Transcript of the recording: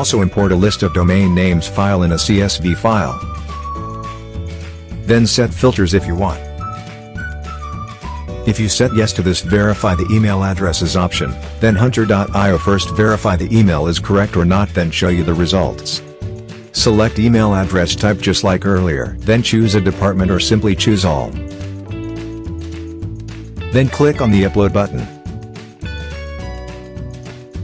Also import a list of domain names file in a CSV file. Then set filters if you want. If you set yes to this verify the email addresses option, then Hunter.io first verify the email is correct or not, then show you the results. Select email address type just like earlier, then choose a department or simply choose all. Then click on the upload button.